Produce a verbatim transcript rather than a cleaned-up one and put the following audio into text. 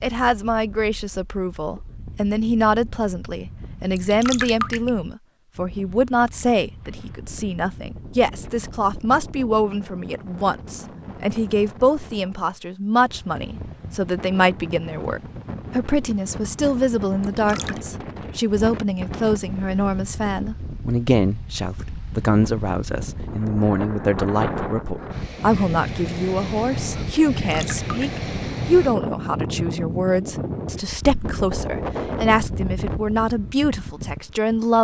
It has my gracious approval." And then he nodded pleasantly, and examined the empty loom, for he would not say that he could see nothing. "Yes, this cloth must be woven for me at once." And he gave both the impostors much money, so that they might begin their work. Her prettiness was still visible in the darkness. She was opening and closing her enormous fan, when again shouted the guns arouse us in the morning with their delightful report. "I will not give you a horse. You can't speak. You don't know how to choose your words. It's to step closer and ask them if it were not a beautiful texture and lovely.